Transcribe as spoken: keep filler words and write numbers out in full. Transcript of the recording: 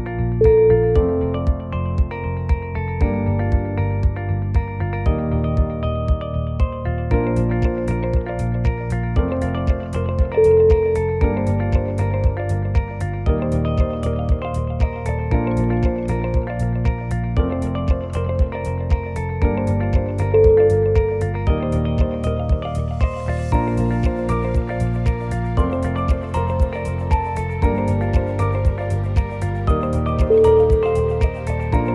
(no speech)